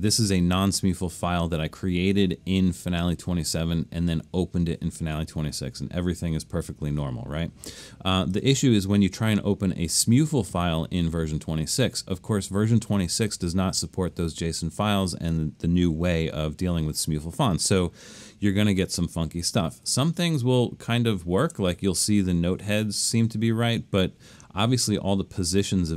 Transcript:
This is a non-SMEFL file that I created in Finale 27 and then opened it in Finale 26, and everything is perfectly normal, right? The issue is when you try and open a SMUFL file in version 26. Of course, version 26 does not support those JSON files and the new way of dealing with SMUFL fonts. So you're going to get some funky stuff. Some things will kind of work, like you'll see the note heads seem to be right, but obviously all the positions of